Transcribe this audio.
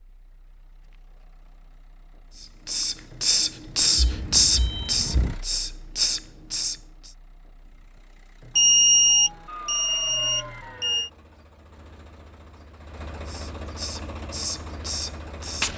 (no speech)